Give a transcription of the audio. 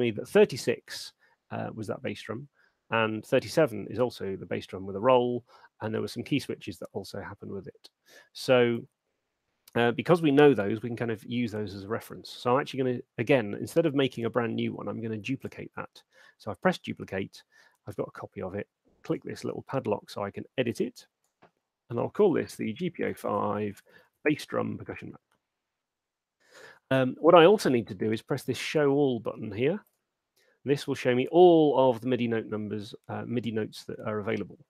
that 36 was that bass drum, and 37 is also the bass drum with a roll, and there were some key switches that also happened with it. So because we know those, we can kind of use those as a reference. So I'm actually going to, again, instead of making a brand new one, I'm going to duplicate that. So I've pressed duplicate, I've got a copy of it, click this little padlock so I can edit it, and I'll call this the GP05 bass drum percussion map. What I also need to do is press this show all button here. This will show me all of the MIDI note numbers, MIDI notes that are available.